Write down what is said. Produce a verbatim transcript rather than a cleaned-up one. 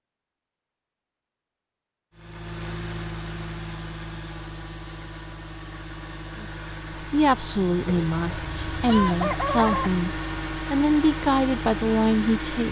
He absolutely must. Anyway, tell him, and then be guided by the line he takes.